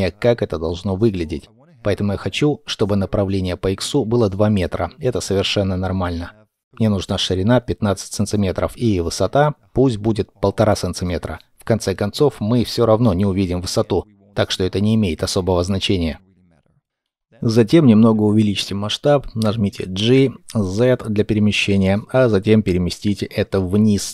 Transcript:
как это должно выглядеть. Поэтому я хочу, чтобы направление по X было 2 метра. Это совершенно нормально. Мне нужна ширина 15 сантиметров и высота пусть будет 1,5 сантиметра. В конце концов, мы все равно не увидим высоту, так что это не имеет особого значения. Затем немного увеличьте масштаб, нажмите G, Z для перемещения, а затем переместите это вниз